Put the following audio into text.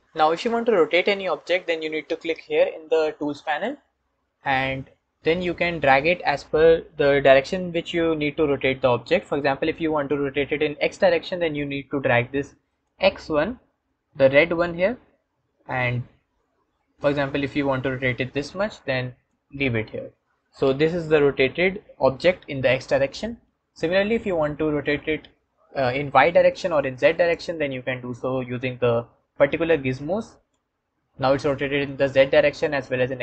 Now if you want to rotate any object, then you need to click here in the tools panel, and then you can drag it as per the direction which you need to rotate the object. For example, if you want to rotate it in X direction, then you need to drag this X1, the red one here, and for example, if you want to rotate it this much, then leave it here. So this is the rotated object in the X direction. Similarly, if you want to rotate it in Y direction or in Z direction, then you can do so using the particular gizmos. Now it's rotated in the Z direction as well as in